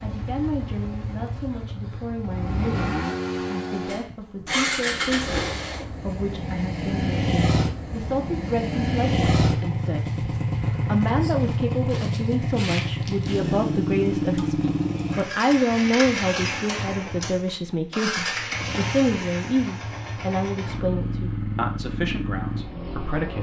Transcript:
I began my journey not so much deploring my reward as the death of the two fair princesses of which I had been the king. The Sultan threatened likewise, and said, "A man that was capable of doing so much would be above the greatest of his people. But I well know how this good head of the dervishes may kill him. The thing is very easy, and I will explain it to you." Not sufficient grounds for predicating